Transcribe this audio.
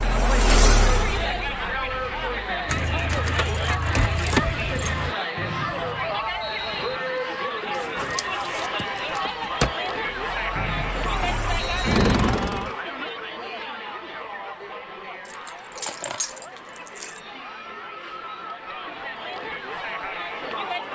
(no speech)